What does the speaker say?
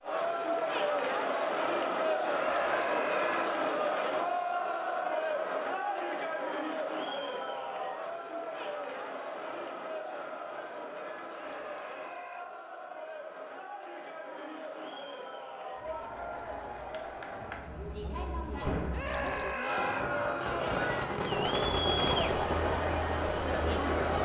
(no speech)